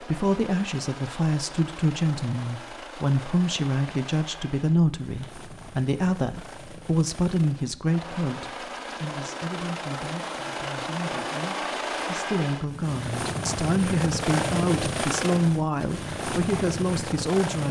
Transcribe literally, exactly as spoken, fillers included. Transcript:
Before the ashes of the fire stood two gentlemen, one of whom she rightly judged to be the notary, and the other, who was buttoning his great coat, and was evidently about to be is the Able Garland. It's time he has been out this long while, for he has lost his old